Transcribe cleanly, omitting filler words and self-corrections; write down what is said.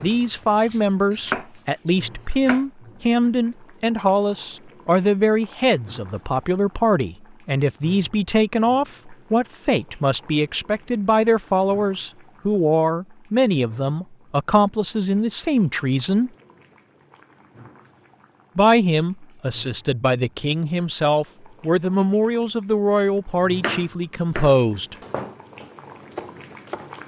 These 5 members, at least Pym, Hampden, and Hollis, are the very heads of the popular party, and if these be taken off, what fate must be expected by their followers, who are, many of them, accomplices in the same treason? By him, assisted by the king himself, were the memorials of the royal party chiefly composed.